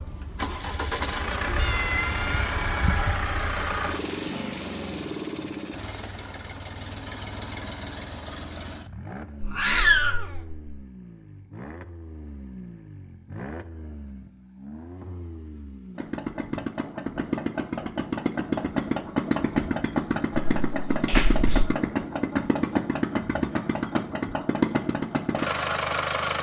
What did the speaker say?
(no speech)